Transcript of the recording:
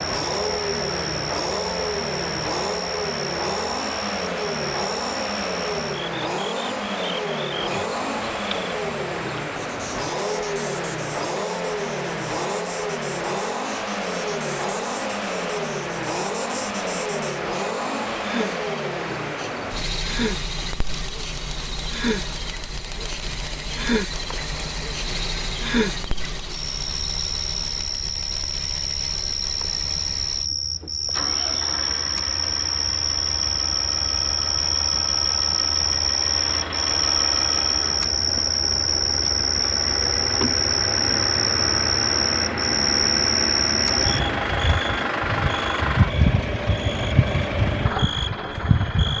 (no speech)